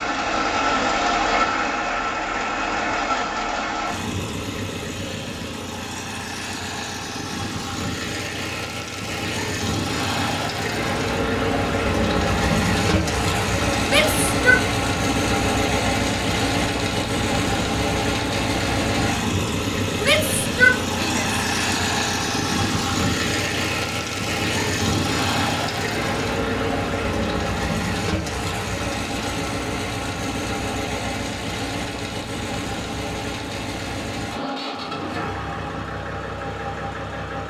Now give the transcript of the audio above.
(no speech)